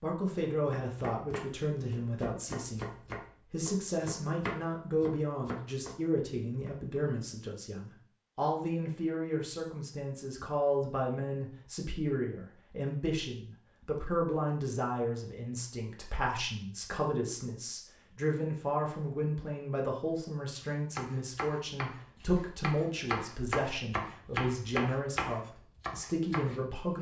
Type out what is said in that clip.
Barkilphedro had a thought which returned to him without ceasing. His success might not go beyond just irritating the epidermis of Josiana. All the inferior circumstances called by men superior, ambition, the purblind desires of instinct, passions, covetousness, driven far from Gwynplaine by the wholesome restraints of misfortune, took tumultuous possession of his generous heart. A sticky and repugnant